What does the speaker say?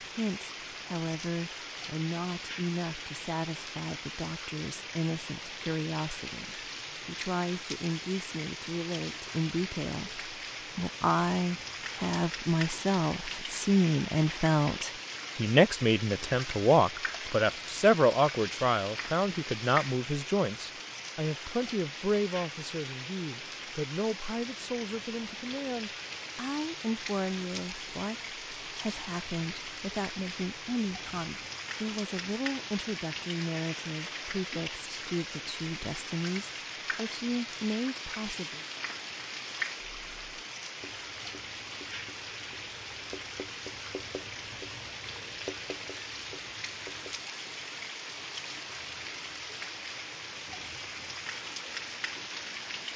Hints, however, are not enough to satisfy the doctor's innocent curiosity. He tries to induce me to relate in detail what I have myself seen and felt. He next made an attempt to walk, but after several awkward trials, found he could not move his joints. I have plenty of brave officers indeed, but no private soldier for them to command. I inform you what has happened without making any comment. There was a little introductory narrative prefixed to the two destinies, which he made possible.